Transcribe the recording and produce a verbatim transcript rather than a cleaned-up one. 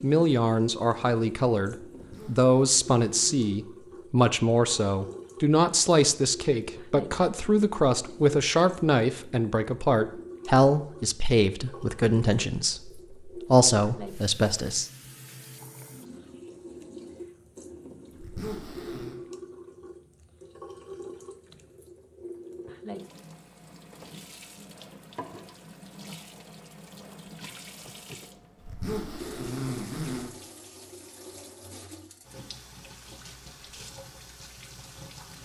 Mill yarns are highly colored. Those spun at sea, much more so. Do not slice this cake, but cut through the crust with a sharp knife and break apart. Hell is paved with good intentions. Also, asbestos.